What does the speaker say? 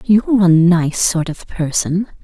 You're a nice sort of person.